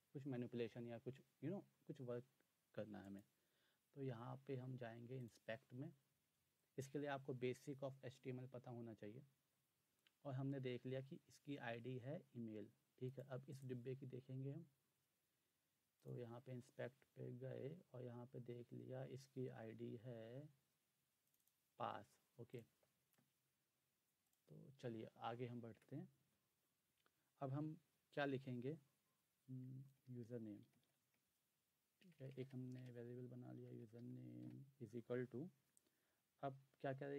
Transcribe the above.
कुछ मैनिपुलेशन या कुछ कुछ वर्क करना है हमें। तो यहाँ पे हम जाएंगे इंस्पेक्ट में। इसके लिए आपको बेसिक ऑफ HTML पता होना चाहिए। और हमने देख लिया कि इसकी ID है ईमेल, ठीक है। अब इस डिब्बे की देखेंगे हम, तो यहाँ पे इंस्पेक्ट पे गए और यहाँ पे देख लिया इसकी ID है पास, ओके। तो चलिए आगे हम बढ़ते हैं। अब हम क्या लिखेंगे, यूज़र नेम, ठीक है। एक हमने वेरिएबल बना लिया user name is equal to, अब क्या करें